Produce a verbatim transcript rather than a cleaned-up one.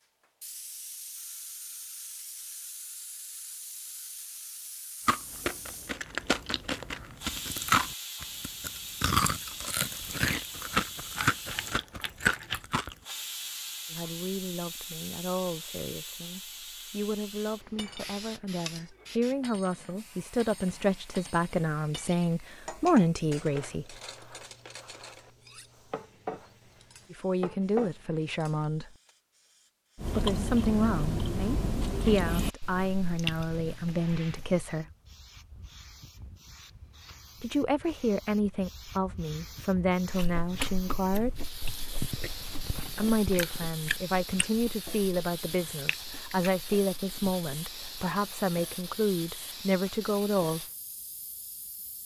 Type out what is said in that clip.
If you had really loved me at all seriously, you would have loved me forever and ever. Hearing her rustle, he stood up and stretched his back and arms, saying, "Morning to you, Gracie." Before you can do it, Felicia Armand. But there's something wrong, eh? He asked, eyeing her narrowly and bending to kiss her. Did you ever hear anything of me from then till now? She inquired. And my dear friend, if I continue to feel about the business as I feel at this moment, perhaps I may conclude never to go at all.